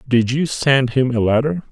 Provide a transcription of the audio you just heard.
Did you send him a letter?